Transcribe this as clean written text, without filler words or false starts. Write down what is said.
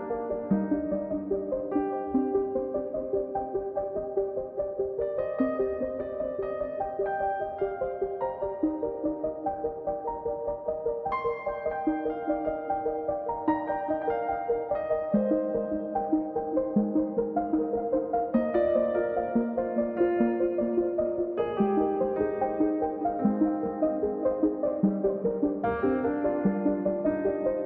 (no speech)